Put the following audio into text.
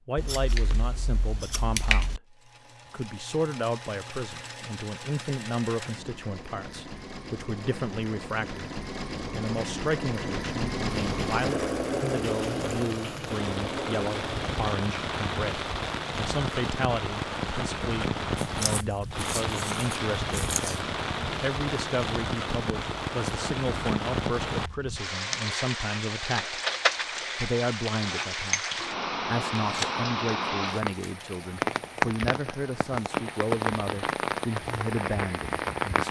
White light was not simple but compound. It could be sorted out by a prism into an infinite number of constituent parts, which were differently refracted, and the most striking of which contained violet, indigo, blue, green, yellow, orange, and red, and some fatality, principally, no doubt, because of the interest they excited. Every discovery he published was the signal for an outburst of criticism and sometimes of attack. For they are blind at that time. Ask not the ungrateful renegade children, for you never heard a son speak well of the mother whom he had abandoned and